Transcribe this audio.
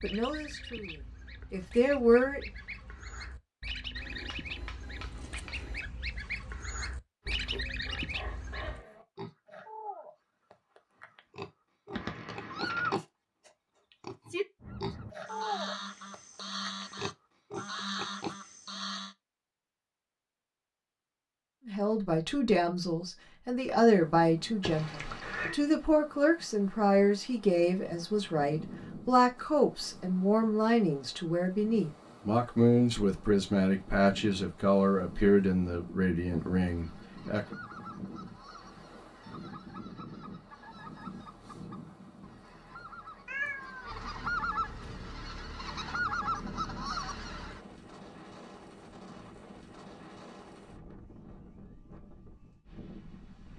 But know this truly, if there were held by 2 damsels, and the other by 2 gentlemen. To the poor clerks and criers he gave, as was right, black copes and warm linings to wear beneath. Mock moons with prismatic patches of color appeared in the radiant ring.